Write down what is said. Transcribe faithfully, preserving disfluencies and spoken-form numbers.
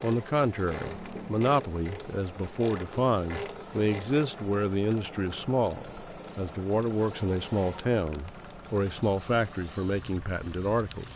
On the contrary, monopoly, as before defined, may exist where the industry is small, as the waterworks in a small town, or a small factory for making patented articles.